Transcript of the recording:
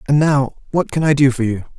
And now, what can I do for you?